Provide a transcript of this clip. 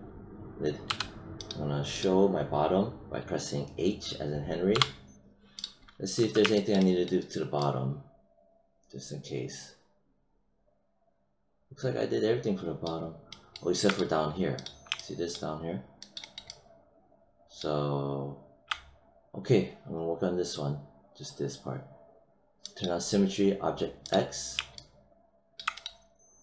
I'm gonna show my bottom by pressing H as in Henry. Let's see if there's anything I need to do to the bottom, just in case. Looks like I did everything for the bottom. Oh, except for down here. See this down here? So, okay, I'm gonna work on this one, just this part. Turn on symmetry, object X.